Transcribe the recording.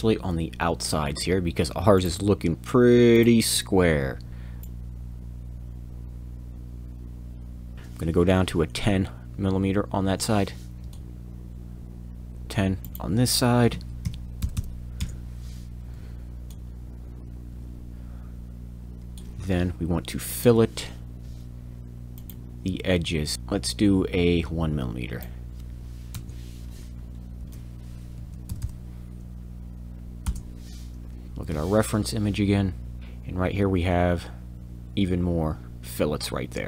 on the outsides here, because ours is looking pretty square. I'm going to go down to a 10mm on that side. 10 on this side. Then we want to fillet the edges. Let's do a 1mm. Look at our reference image again, and right here we have even more fillets right there.